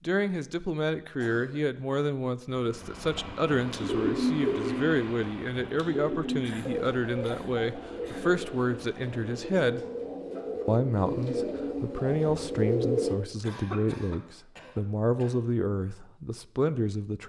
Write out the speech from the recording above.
During his diplomatic career, he had more than once noticed that such utterances were received as very witty, and at every opportunity he uttered in that way the first words that entered his head. Why mountains, the perennial streams and sources of the great lakes, the marvels of the earth, the splendors of the